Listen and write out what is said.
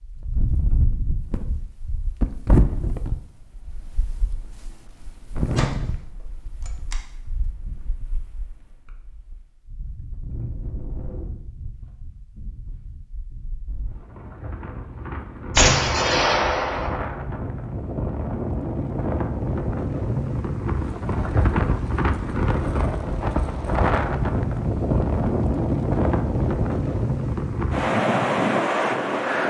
(no speech)